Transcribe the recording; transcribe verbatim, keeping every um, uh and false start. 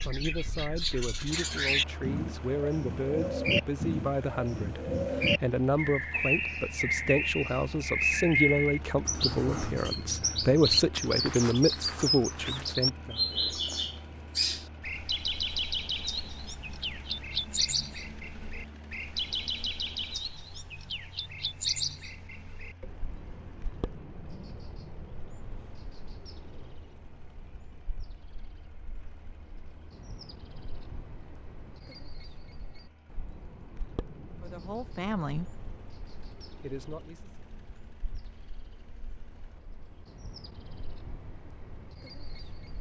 On either side there were beautiful old trees wherein the birds were busy by the hundred, and a number of quaint but substantial houses of singularly comfortable appearance. They were situated in the midst of orchards and gardens. For the whole family. It is not necessary.